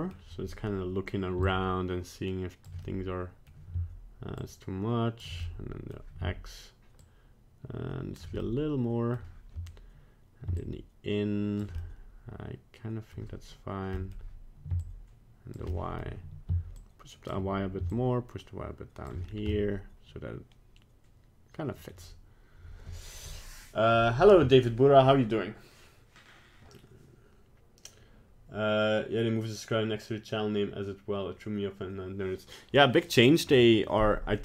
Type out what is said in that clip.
So it's kind of looking around and seeing if things are it's too much, and then the X needs to be a little more, and then the in, I kind of think that's fine, and the Y, push the Y a bit more, push the Y a bit down here, so that it kind of fits. Hello David Bura, how are you doing? Yeah, they moved the subscribe next to the channel name as it well. It threw me off and noticed. Yeah, big change. They are, I